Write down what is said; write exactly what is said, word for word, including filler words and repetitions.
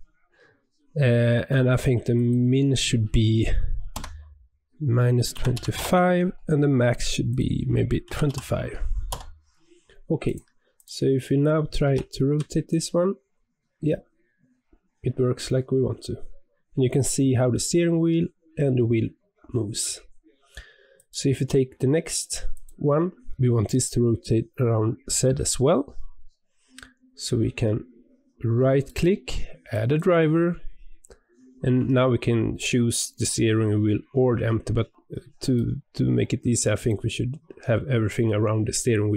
Uh, and I think the min should be minus twenty-five and the max should be maybe twenty-five. Okay, so if we now try to rotate this one, yeah, it works like we want to. And you can see how the steering wheel and the wheel moves. So if you take the next one, we want this to rotate around Z as well. So we can right click, add a driver, and now we can choose the steering wheel or the empty, but to, to make it easy, I think we should have everything around the steering wheel.